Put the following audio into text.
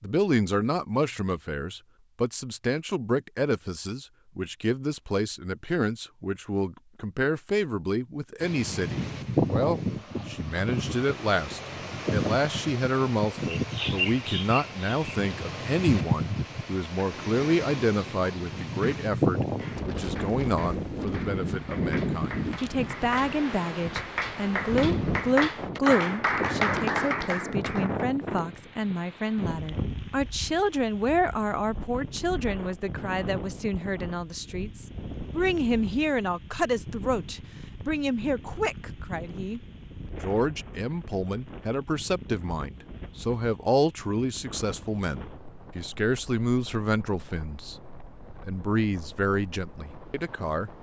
The buildings are not mushroom affairs, but substantial brick edifices which give this place an appearance which will compare favorably with any city. Well, she managed it at last. At last she had her mouth full, for we cannot now think of any one who is more clearly identified with the great effort which is going on for the benefit of mankind. She takes bag and baggage, and glue, glue, glue, she takes her place between Friend Fox and my friend Ladder. "Our children! Where are our poor children?" was the cry that was soon heard in all the streets. "Bring him here and I'll cut his throat! Bring him here, quick!" cried he. George M. Pullman had a perceptive mind. So have all truly successful men. She scarcely moves her ventral fins, and breathes very gently. A car